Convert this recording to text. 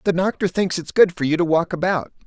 The doctor thinks it's good for you to walk about.